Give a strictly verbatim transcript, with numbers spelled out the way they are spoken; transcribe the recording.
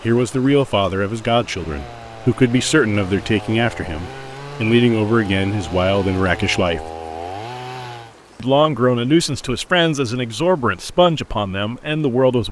Here was the real father of his godchildren, who could be certain of their taking after him, and leading over again his wild and rakish life. He had long grown a nuisance to his friends as an exorbitant sponge upon them, and the world was